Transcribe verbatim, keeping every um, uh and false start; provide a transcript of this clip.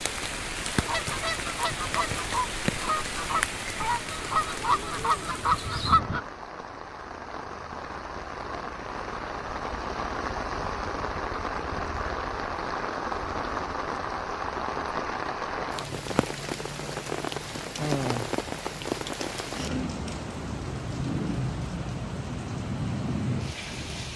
(no speech)